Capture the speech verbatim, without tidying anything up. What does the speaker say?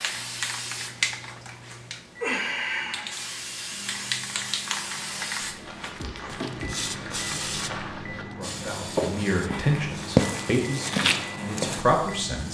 Mere intentions, faith in its proper sense.